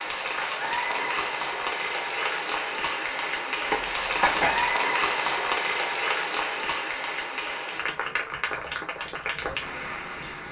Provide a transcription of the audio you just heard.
(no speech)